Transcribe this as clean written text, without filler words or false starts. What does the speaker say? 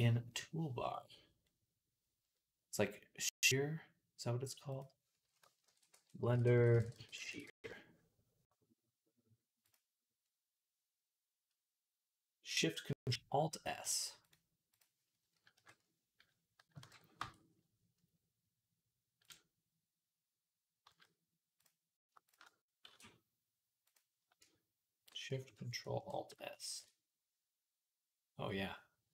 in Toolbar. It's like shear. Is that what it's called? Blender shear. Shift Alt S. Shift Control Alt S. Oh yeah.